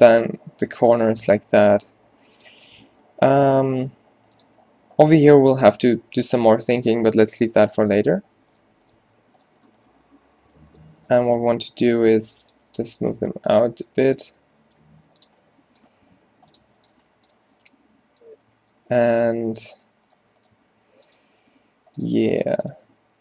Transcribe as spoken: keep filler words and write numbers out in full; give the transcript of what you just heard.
bend the corners like that. Um, over here we'll have to do some more thinking, but let's leave that for later. And what we want to do is just move them out a bit. And yeah,